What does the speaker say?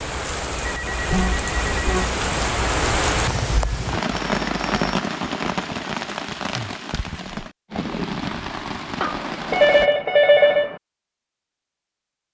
(no speech)